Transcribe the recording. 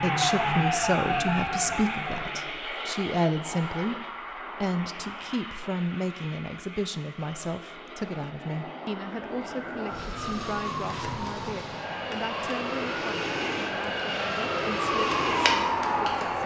It shook me so to have to speak of that," she added simply, and to keep from making an exhibition of myself, took it out of me. Tina had also collected some dry grass from my bed, and I turned in the corridor to my writing table and slipped some of the books